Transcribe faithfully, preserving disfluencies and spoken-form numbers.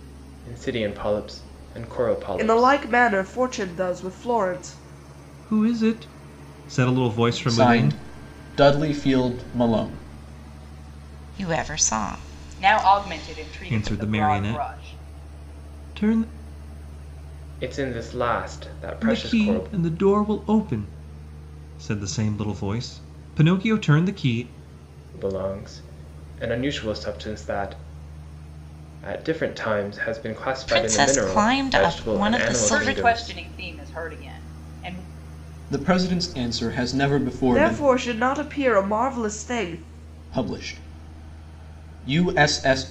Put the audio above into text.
Insidian polyps, and coral polyps. In the like manner fortune does with Florence. Who is it? Said a little voice from Signed, within. Dudley Field Malone. You ever saw. Now augmented and treated answered the, the marionette. Brush. Turn. It's in this last, that precious the key coral. And the door will open, said the same little voice. Pinocchio turned the key. Belongs. An unusual substance that, at different times, has been classified Princess in the mineral, climbed vegetable, up one and of the silver. The questioning theme is heard again. And the president's answer has never before Therefore been should not appear a marvelous thing. Published. U S S